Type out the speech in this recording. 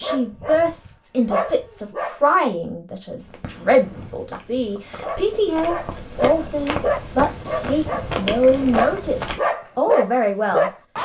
She bursts into fits of crying that are dreadful to see. Pity her, poor thing, but take no notice. All very well.